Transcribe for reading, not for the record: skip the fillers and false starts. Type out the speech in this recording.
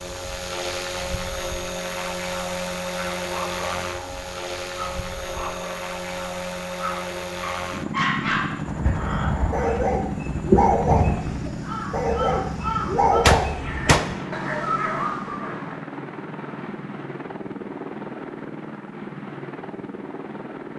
(no speech)